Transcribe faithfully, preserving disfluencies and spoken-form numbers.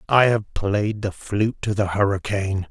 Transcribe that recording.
I have played the flute to the hurricane.